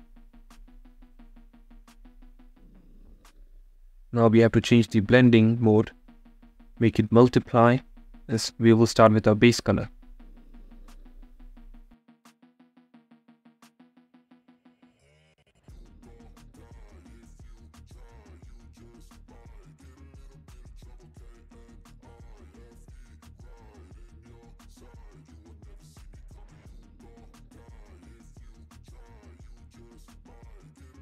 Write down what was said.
Now we have to change the blending mode, make it multiply, as we will start with our base color.